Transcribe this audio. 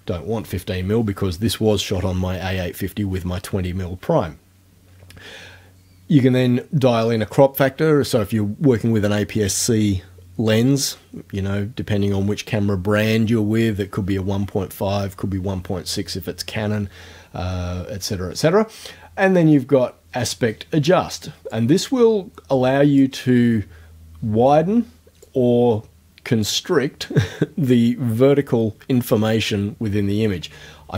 don't want 15mm because this was shot on my A850 with my 20mm prime. You can then dial in a crop factor. So if you're working with an APS-C lens, you know, depending on which camera brand you're with, it could be a 1.5, could be 1.6 if it's Canon, etc., etc. And then you've got aspect adjust, and this will allow you to widen or constrict the vertical information within the image.